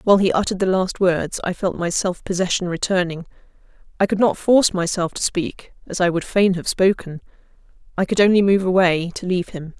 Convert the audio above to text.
While he uttered the last words, I felt my self-possession returning. I could not force myself to speak, as I would fain have spoken. I could only move away to leave him.